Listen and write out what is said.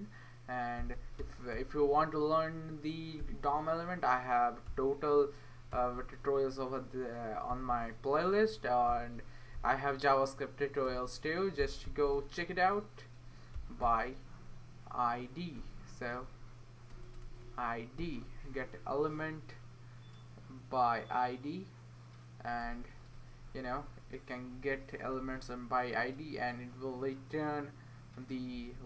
And if you want to learn the DOM element, I have total tutorials over on my playlist, and I have JavaScript tutorials too. Just go check it out by ID. So ID, get element by ID, and you know, it can get elements by ID, and it will return the